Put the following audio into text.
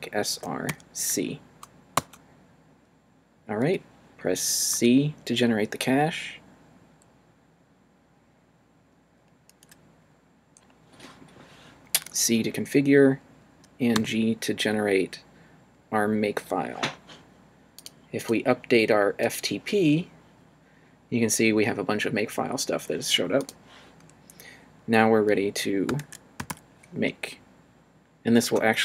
src. All right, press C to generate the cache. C to configure, and G to generate our makefile. If we update our FTP, you can see we have a bunch of makefile stuff that has showed up. Now we're ready to make. And this will actually